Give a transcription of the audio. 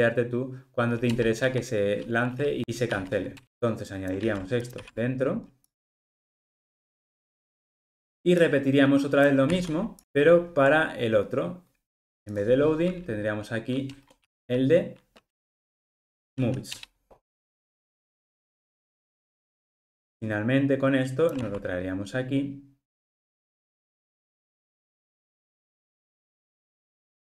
tú cuando te interesa que se lance y se cancele. Entonces añadiríamos esto dentro y repetiríamos otra vez lo mismo, pero para el otro. En vez de loading tendríamos aquí el de movies. Finalmente con esto nos lo traeríamos aquí.